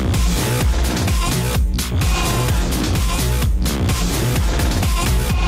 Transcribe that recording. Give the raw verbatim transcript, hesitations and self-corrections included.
(no speech)